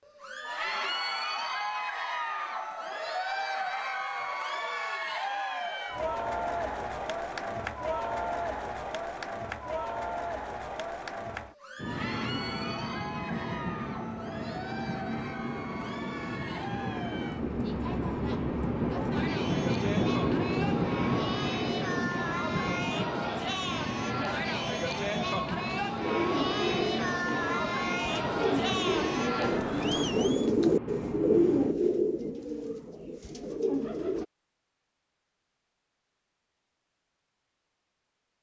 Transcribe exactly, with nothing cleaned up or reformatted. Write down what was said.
(no speech)